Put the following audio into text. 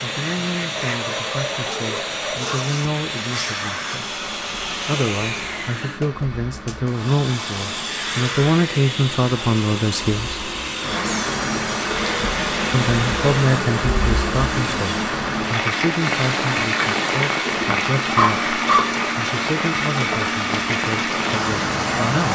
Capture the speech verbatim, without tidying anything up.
Depending on the detective said, because I know it must have been true. Otherwise, I should feel convinced that there was no influence, and that the one occasion trod upon the other's heels. And then he called my attention to his stock and sword, and to certain fashions which he said had just come up, and to certain other fashions which he said had just come out.